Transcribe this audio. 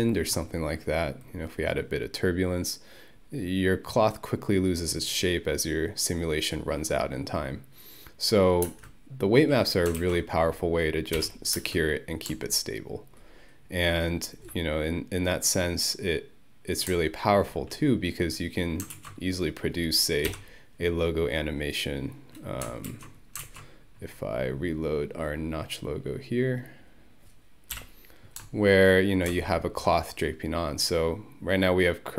or something like that, if we had a bit of turbulence, your cloth quickly loses its shape as your simulation runs out in time. So the weight maps are a really powerful way to just secure it and keep it stable. And in that sense, it's really powerful too, because you can easily produce, say, a logo animation. If I reload our Notch logo here, where you have a cloth draping on. So right now we have